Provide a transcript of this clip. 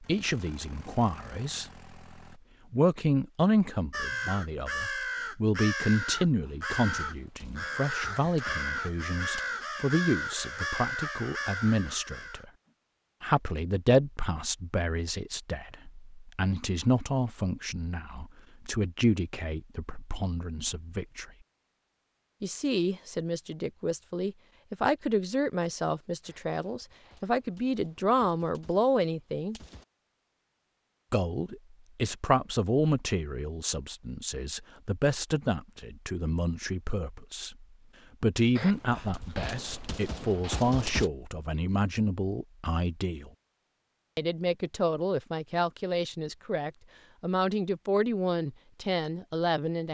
Each of these inquiries, working unencumbered by the other, will be continually contributing fresh valid conclusions for the use of the practical administrator. Happily, the dead past buries its dead, and it is not our function now to adjudicate the preponderance of victory. You see, said Mr. Dick wistfully, if I could exert myself, Mr. Traddles, if I could beat a drum or blow anything. Gold is perhaps of all material substances the best adapted to the monetary purpose, but even at that best it falls far short of an imaginable ideal. I did make a total, if my calculation is correct, amounting to 41, 10, 11 1/2